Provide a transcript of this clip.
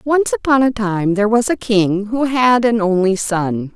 Once upon a time there was a king who had an only son.